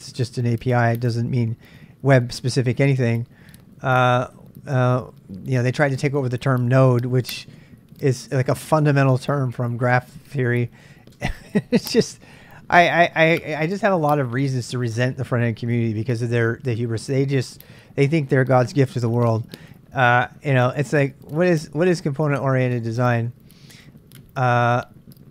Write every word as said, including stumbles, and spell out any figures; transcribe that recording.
it's just an A P I. It doesn't mean web-specific anything. Uh, uh, you know, they tried to take over the term node, which is like a fundamental term from graph theory. It's just, I, I, I just have a lot of reasons to resent the front-end community because of their the hubris. They just, they think they're God's gift to the world. Uh, you know, it's like, what is what is component-oriented design? Uh,